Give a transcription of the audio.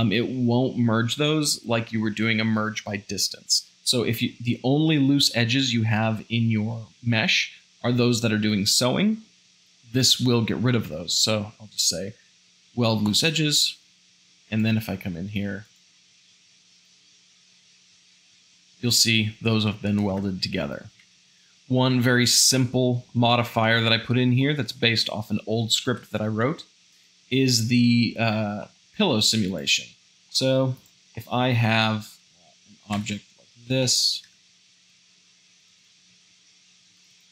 it won't merge those like you were doing a merge by distance. So if the only loose edges you have in your mesh are those that are doing sewing, this will get rid of those. So I'll just say weld loose edges. And then if I come in here, you'll see those have been welded together. One very simple modifier that I put in here that's based off an old script that I wrote is the pillow simulation. So if I have an object like this,